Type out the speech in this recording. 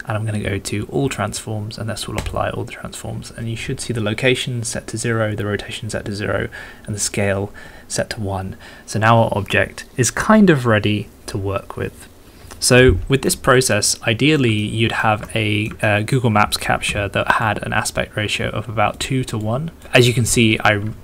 and I'm going to go to all transforms, and this will apply all the transforms, and you should see the location set to 0, the rotation set to 0, and the scale set to 1. So now our object is kind of ready to work with. So with this process, ideally you'd have a Google Maps capture that had an aspect ratio of about 2:1. As you can see, I